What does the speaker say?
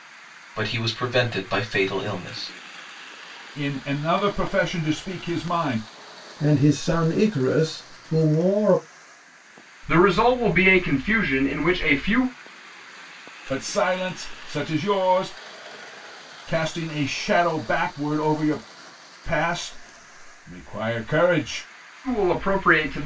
but he was prevented by fatal illness. In another profession to speak his mind. And his son Icarus, who wore... The result will be a confusion in which a few... But silence, such as yours, casting a shadow backward over your past, require courage. Who will appropriate to